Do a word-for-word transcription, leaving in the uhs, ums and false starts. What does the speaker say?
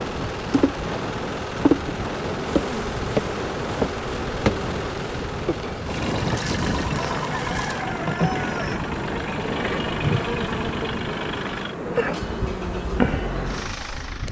(no speech)